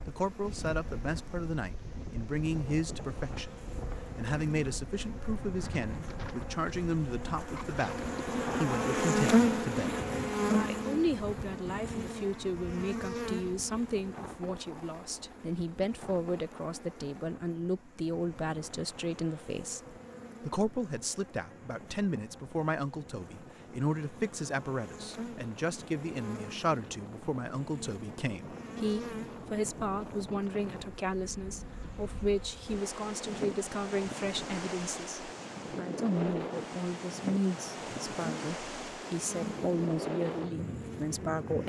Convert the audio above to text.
The corporal sat up the best part of the night in bringing his to perfection, and having made a sufficient proof of his cannon, with charging them to the top with the battle, he went with content to bed. I only hope that life in the future will make up to you something of what you've lost. Then he bent forward across the table and looked the old barrister straight in the face. The corporal had slipped out about 10 minutes before my Uncle Toby in order to fix his apparatus and just give the enemy a shot or two before my Uncle Toby came. He, for his part, was wondering at her carelessness, of which he was constantly discovering fresh evidences. I don't know what all this means, Spargo, he said almost wearily when Spargo